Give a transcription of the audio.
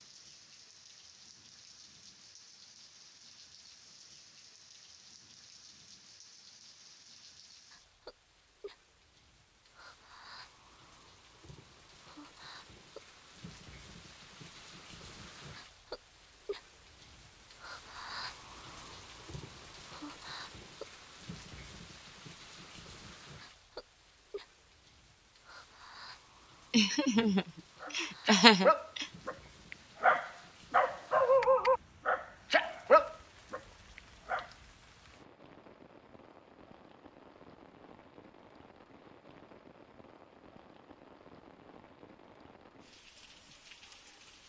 (no speech)